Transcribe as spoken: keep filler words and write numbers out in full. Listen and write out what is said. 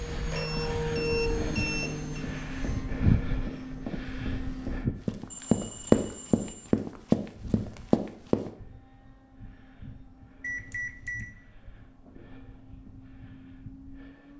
(no speech)